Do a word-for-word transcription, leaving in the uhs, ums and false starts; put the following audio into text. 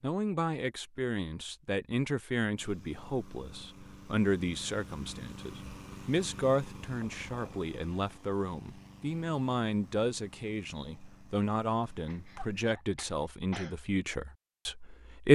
Knowing by experience that interference would be hopeless under these circumstances, Miss Garth turned sharply and left the room. Female mind does occasionally, though not often, project itself into the future.